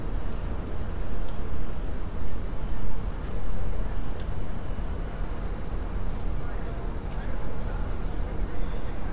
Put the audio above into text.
(no speech)